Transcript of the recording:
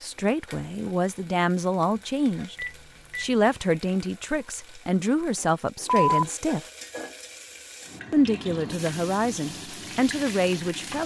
Straightway was the damsel all changed. She left her dainty tricks and drew herself up straight and stiff, perpendicular to the horizon, and to the rays which fell